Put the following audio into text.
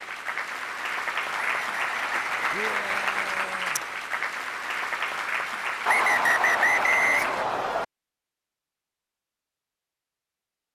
(no speech)